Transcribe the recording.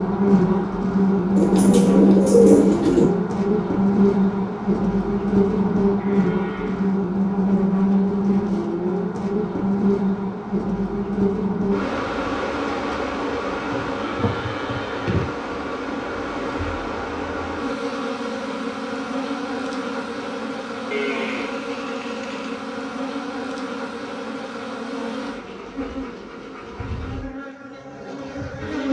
(no speech)